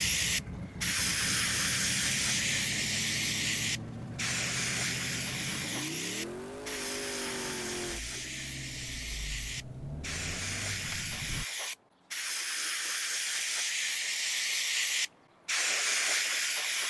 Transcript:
(no speech)